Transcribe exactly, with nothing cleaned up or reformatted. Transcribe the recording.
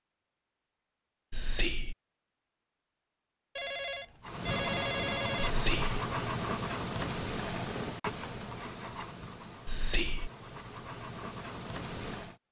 C. C. C.